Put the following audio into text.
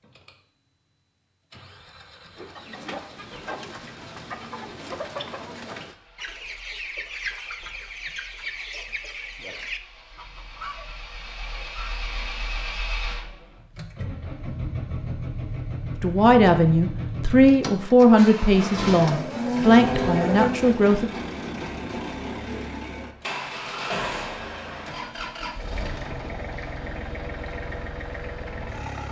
A wide avenue, 300 or 400 paces long, flanked by a natural growth of